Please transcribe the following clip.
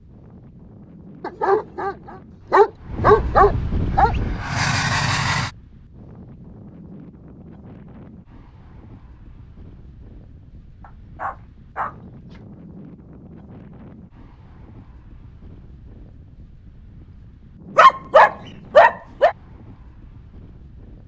(no speech)